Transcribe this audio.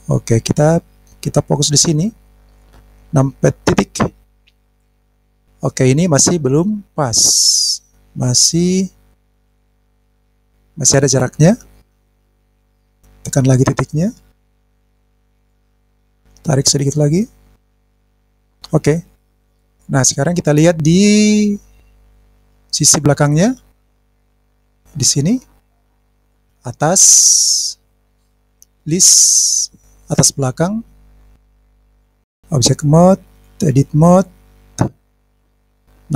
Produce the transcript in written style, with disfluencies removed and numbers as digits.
Oke, kita fokus di sini. Numpad titik. Oke, ini masih belum pas. Masih ada jaraknya. Tekan lagi titiknya. Tarik sedikit lagi. Oke. Nah, sekarang kita lihat di sisi belakangnya. Di sini. Atas. List. Atas belakang. Object mode. Edit mode.